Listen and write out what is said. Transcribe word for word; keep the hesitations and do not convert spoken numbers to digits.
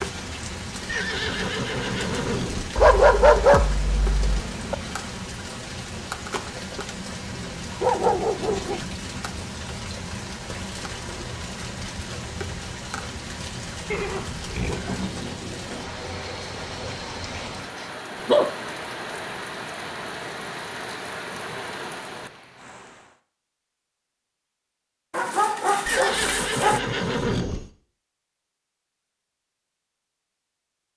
(no speech)